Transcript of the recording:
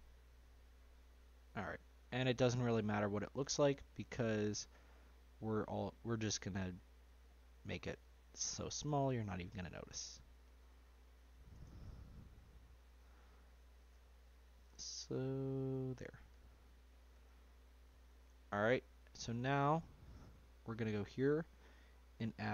Alright, and it doesn't really matter what it looks like because we're just gonna make it so small you're not even gonna notice. So there. Alright, so now we're gonna go here and add